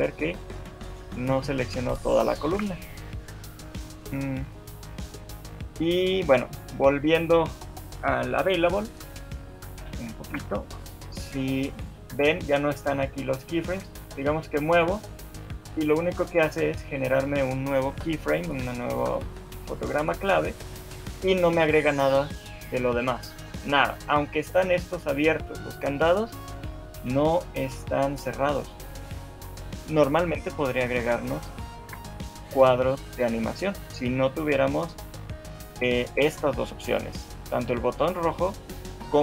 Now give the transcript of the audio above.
ver que no seleccionó toda la columna. Y bueno, volviendo al available un poquito, si ven ya no están aquí los keyframes. Digamos que muevo y lo único que hace es generarme un nuevo keyframe, un nuevo fotograma clave, y no me agrega nada de lo demás, nada. Aunque están estos abiertos, los candados no están cerrados. Normalmente podría agregarnos cuadros de animación si no tuviéramos estas dos opciones, tanto el botón rojo